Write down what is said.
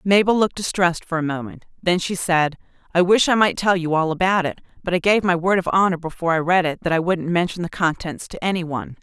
Mabel looked distressed for a moment. Then she said, "I wish I might tell you all about it, but I gave my word of honor before I read it that I wouldn't mention the contents to anyone.